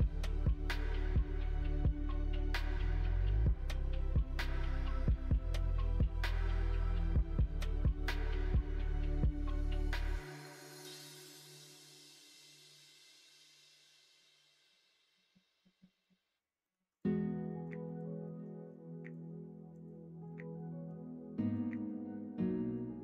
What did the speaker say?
(no speech)